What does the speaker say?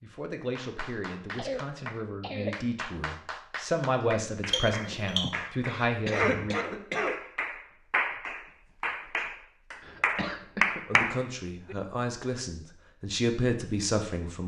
Before the glacial period, the Wisconsin River made a detour some mile west of its present channel through the high hills of the country. Her eyes glistened, and she appeared to be suffering from